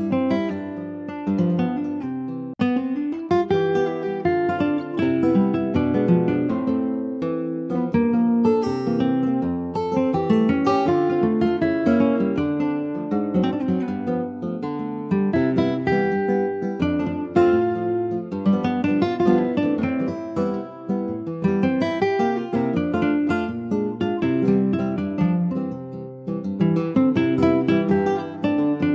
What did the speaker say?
(no speech)